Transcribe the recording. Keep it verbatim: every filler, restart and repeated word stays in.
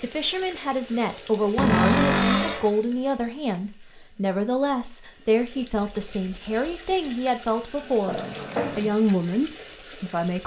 The fisherman had his net over one arm and his pot of gold in the other hand. Nevertheless, there he felt the same hairy thing he had felt before. A young woman, if I may